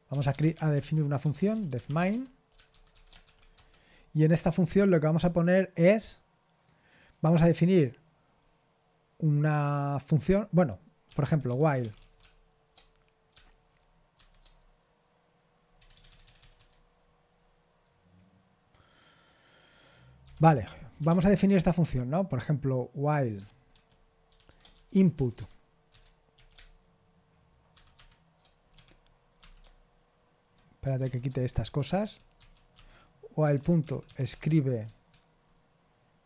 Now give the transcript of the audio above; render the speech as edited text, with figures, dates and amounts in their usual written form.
Vamos a definir una función, defMain. Y en esta función lo que vamos a poner es, vamos a definir una función, bueno, por ejemplo, while. Vale, vamos a definir esta función, ¿no? Por ejemplo, while input espérate que quite estas cosas. While punto escribe